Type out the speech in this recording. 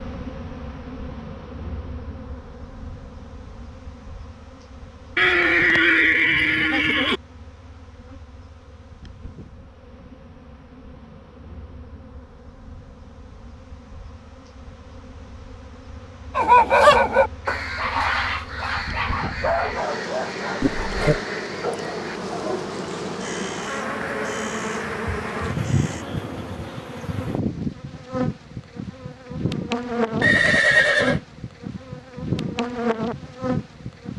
(no speech)